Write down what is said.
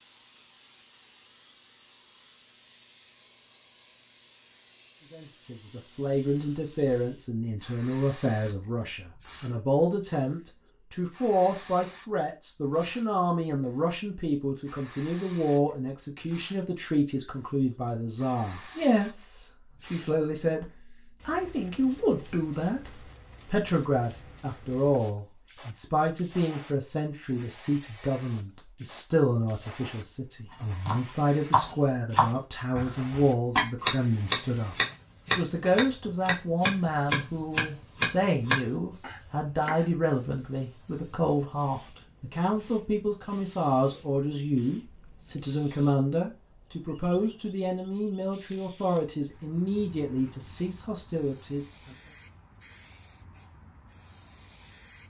Representatives was a flagrant interference in the internal affairs of Russia, and a bold attempt to force by threats the Russian army and the Russian people to continue the war in execution of the treaties concluded by the Tsar. Yes, she slowly said, I think you would do that. Petrograd, after all, in spite of being for a century the seat of government, is still an artificial city. On one side of the square the dark towers and walls of the Kremlin stood up. It was the ghost of that one man who, they knew, had died irrelevantly with a cold heart. The Council of People's Commissars orders you, Citizen Commander, to propose to the enemy military authorities immediately to cease hostilities